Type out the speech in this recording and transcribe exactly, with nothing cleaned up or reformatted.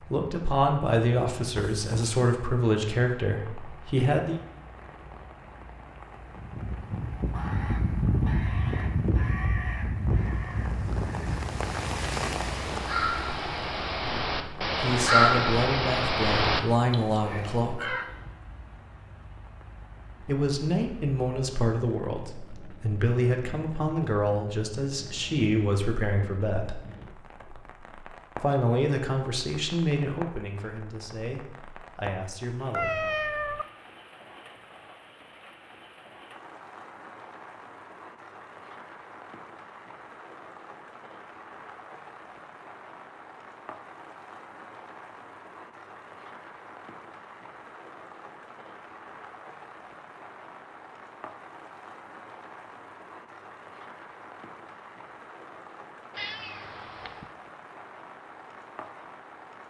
Looked upon by the officers as a sort of privileged character, he had the He saw the bloody knife blade lying along the cloak. It was night in Mona's part of the world, and Billy had come upon the girl just as she was preparing for bed. Finally, the conversation made an opening for him to say, "I asked your mother."